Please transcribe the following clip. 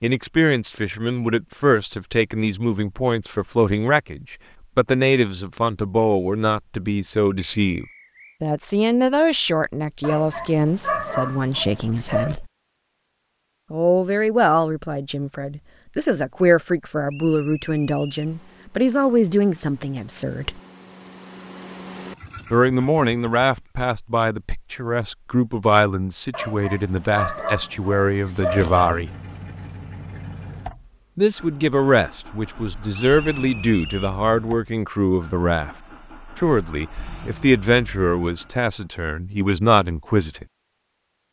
Inexperienced fishermen would at first have taken these moving points for floating wreckage, but the natives of Fonteboa were not to be so deceived. "That's the end of those short-necked yellow-skins," said one, shaking his head. "Oh, very well," replied Jimfred. "This is a queer freak for our Boolooroo to indulge in, but he's always doing something absurd." During the morning, the raft passed by the picturesque group of islands situated in the vast estuary of the Javari. This would give a rest which was deservedly due to the hard-working crew of the raft. Assuredly, if the adventurer was taciturn, he was not inquisitive.